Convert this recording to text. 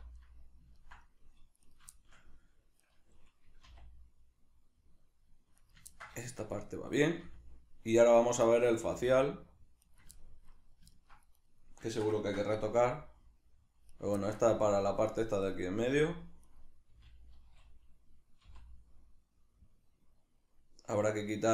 Esta parte va bien. Y ahora vamos a ver el facial, que seguro que hay que retocar. Pero bueno, esta es para la parte esta de aquí en medio. Habrá que quitar